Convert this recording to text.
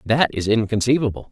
That is inconceivable.